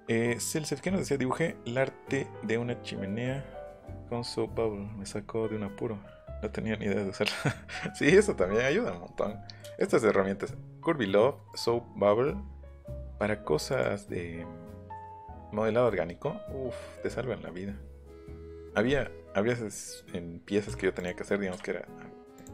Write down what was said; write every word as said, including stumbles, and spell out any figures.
Eh, Celser, ¿qué nos decía? Dibujé el arte de una chimenea con Soap Bubble. Me sacó de un apuro. No tenía ni idea de usarla. Sí, eso también ayuda un montón. Estas herramientas, Curvy Love, Soap Bubble, para cosas de modelado orgánico, uff, te salvan la vida. Había, había en piezas que yo tenía que hacer, digamos que era